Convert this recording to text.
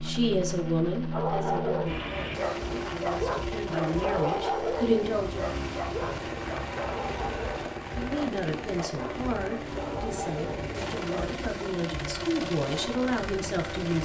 She, as a woman, as a woman who was prepared for marriage, could indulge her. It need not have been so hard to say that a boy of the age of a schoolboy should allow himself to use